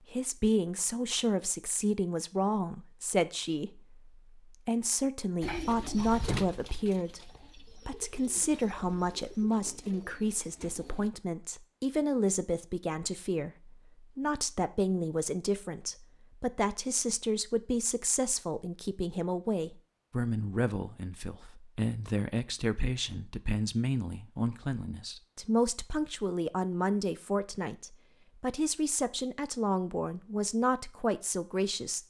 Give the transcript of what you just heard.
"His being so sure of succeeding was wrong," said she, "and certainly ought not to have appeared. But consider how much it must increase his disappointment." Even Elizabeth began to fear, not that Bingley was indifferent, but that his sisters would be successful in keeping him away. "Vermin revel in filth, and their extirpation depends mainly on cleanliness." Most punctually on Monday fortnight, but his reception at Longbourn was not quite so gracious